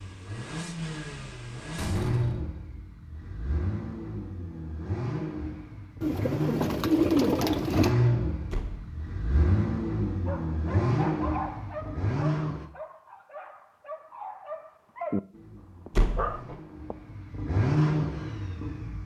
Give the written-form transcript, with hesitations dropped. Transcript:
(no speech)